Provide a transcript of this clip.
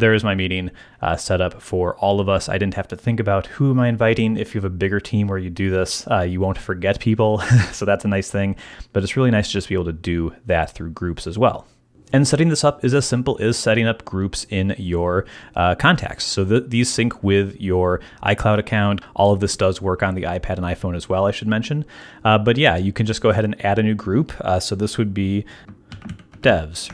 there is my meeting set up for all of us. I didn't have to think about who am I inviting. If you have a bigger team where you do this, you won't forget people. So that's a nice thing, but it's really nice to just be able to do that through groups as well. And setting this up is as simple as setting up groups in your contacts. So these sync with your iCloud account. All of this does work on the iPad and iPhone as well, I should mention. But yeah, you can just go ahead and add a new group. So this would be devs,